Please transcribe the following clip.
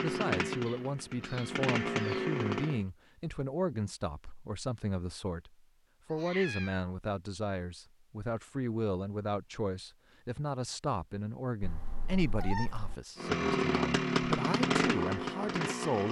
Besides, he will at once be transformed from a human being into an organ stop or something of the sort. For what is a man without desires, without free will and without choice, if not a stop in an organ? Anybody in the office, said Mr. Long. But I, too, am heart and soul